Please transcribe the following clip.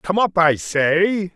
Come up, I say!